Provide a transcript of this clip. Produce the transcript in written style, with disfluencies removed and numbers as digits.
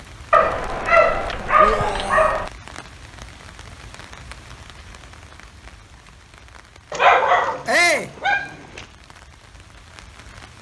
(no speech)